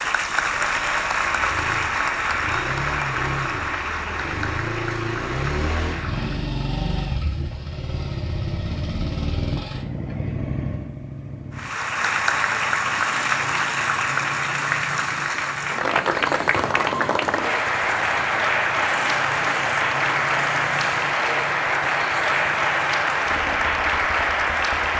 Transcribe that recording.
(no speech)